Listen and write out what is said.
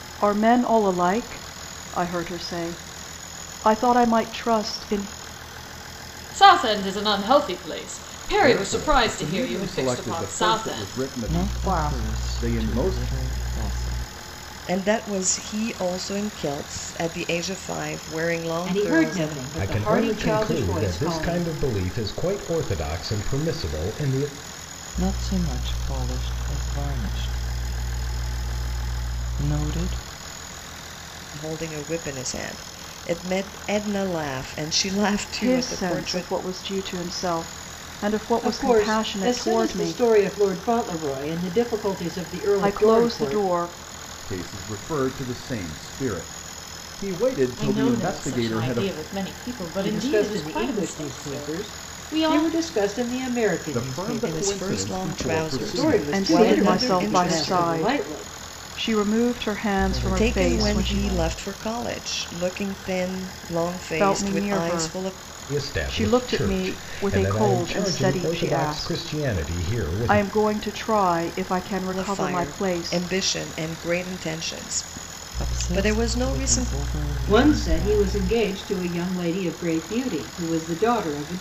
"Are men all alike?" I heard her say. "I thought I might trust in—" "Southend is an unhealthy place. Harry was surprised to hear you had fixed upon Southend." And that was he also in kilts at the age of 5, wearing long curls. And he heard nothing but the hearty childish voice calling. I can only conclude that this kind of belief is quite orthodox and permissible in the... Not so much polished as varnished. Noted. Holding a whip in his hand. It made Edna laugh, and she laughed too at the portrait. Of what was due to himself, and of what was compassionate toward me. As soon as the story of Lord Fauntleroy and the difficulties of the Earl of Dorincourt, I closed the door. Cases referred to the same spirit. He waited till the investigator had with many people, but indeed it is quite English newspapers. They were discussed in the American newspaper. In his first long trousers, and seated myself by her side. She removed her hands from her face when he left for college, looking thin, long-faced, with eyes full of... She looked at me with a cold and steady, she asked, "I am going to try if I can recover my place." Ambition and great intentions. But there was no reason. One said he was engaged to a young lady of great beauty, who was the daughter of a